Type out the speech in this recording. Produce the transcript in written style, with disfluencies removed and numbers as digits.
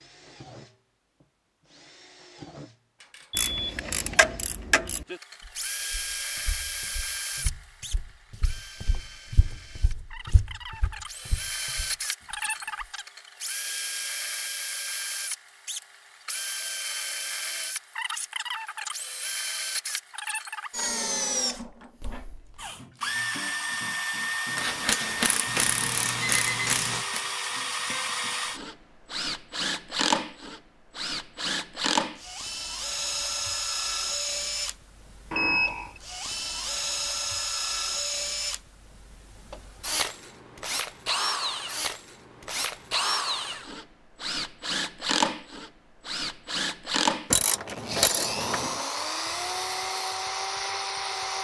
(no speech)